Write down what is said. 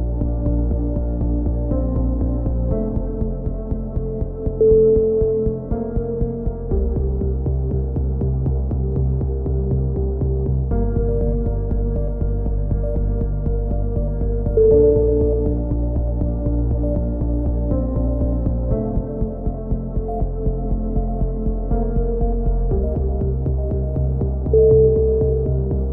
(no speech)